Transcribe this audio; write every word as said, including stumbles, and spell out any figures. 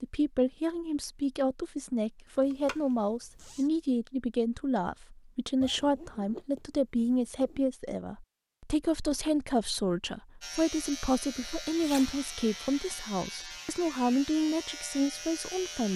The people, hearing him speak out of his neck, for he had no mouth, immediately began to laugh, which in a short time led to their being as happy as ever. "Take off those handcuffs, soldier, for it is impossible for anyone to escape from this house. There is no harm in doing magic things for his own family.